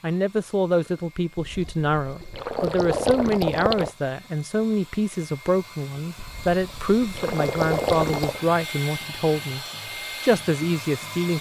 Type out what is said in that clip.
I never saw those little people shoot an arrow, but there are so many arrows there and so many pieces of broken ones that it proves that my grandfather was right in what he told me. Just as easy as stealing